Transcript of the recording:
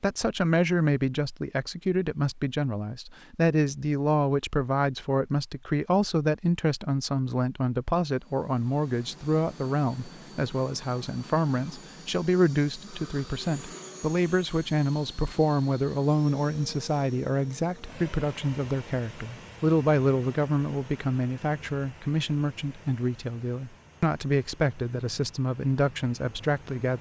that such a measure may be justly executed, it must be generalized. That is, the law which provides for it must decree also that interest on sums lent on deposit or on mortgage throughout the realm, as well as house and farm rents, shall be reduced to 3%. The labors which animals perform, whether alone or in society, are exact reproductions of their character. Little by little the government will become manufacturer, commission merchant, and retail dealer. Not to be expected that a system of inductions abstractly gathered